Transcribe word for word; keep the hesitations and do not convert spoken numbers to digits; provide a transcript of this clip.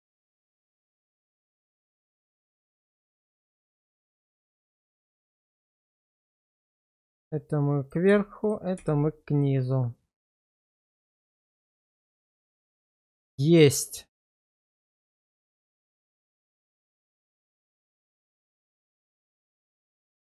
Это мы кверху, это мы к низу. Есть.